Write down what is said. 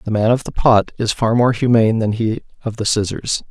The man of the pot is far more humane than he of the scissors.